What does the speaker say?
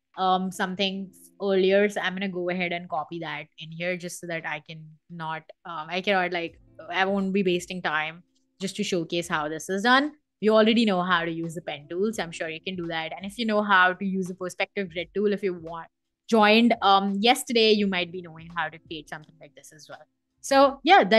something earlier, so I'm gonna go ahead and copy that in here just so that I won't be wasting time just to showcase how this is done. You already know how to use the pen tool, so I'm sure you can do that. And if you know how to use the perspective grid tool, if you joined yesterday, you might be knowing how to create something like this as well. So yeah,